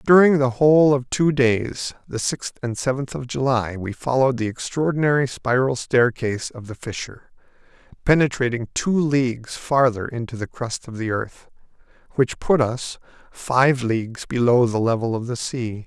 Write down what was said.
During the whole of 2 days, the 6th and 7th of July, we followed the extraordinary spiral staircase of the fissure, penetrating 2 leagues farther into the crust of the earth, which put us 5 leagues below the level of the sea.